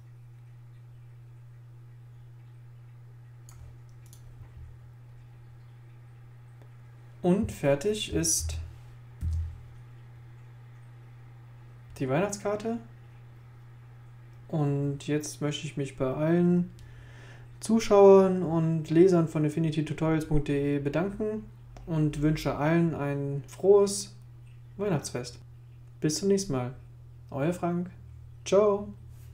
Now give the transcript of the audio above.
Und fertig ist die Weihnachtskarte. Und jetzt möchte ich mich bei allen Zuschauern und Lesern von infinitytutorials.de bedanken und wünsche allen ein frohes Weihnachtsfest. Bis zum nächsten Mal. Euer Frank. Ciao.